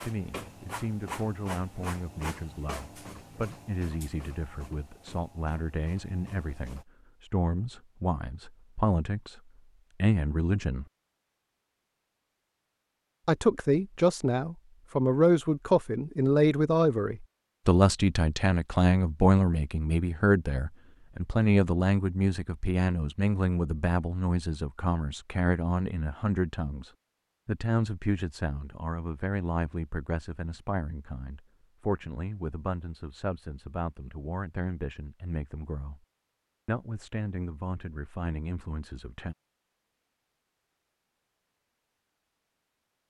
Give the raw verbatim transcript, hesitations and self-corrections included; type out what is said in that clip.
To me, it seemed a cordial outpouring of nature's love. But it is easy to differ with Salt latter days in everything: storms, wives, politics, and religion. I took thee, just now, from a rosewood coffin inlaid with ivory. The lusty titanic clang of boiler-making may be heard there, and plenty of the languid music of pianos mingling with the babble noises of commerce carried on in a hundred tongues. The towns of Puget Sound are of a very lively, progressive, and aspiring kind, fortunately with abundance of substance about them to warrant their ambition and make them grow. Notwithstanding the vaunted refining influences of town,